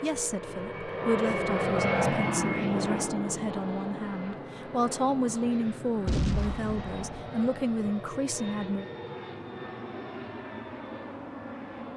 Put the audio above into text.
"Yes," said Philip, who had left off using his pencil and was resting his head on one hand, while Tom was leaning forward on both elbows and looking with increasing admiration.